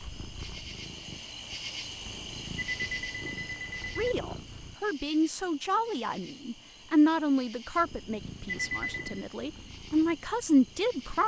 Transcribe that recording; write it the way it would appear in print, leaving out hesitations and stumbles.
Real. Her being so jolly, I mean. And not only the carpet make it pee smart timidly, and my cousin did cry.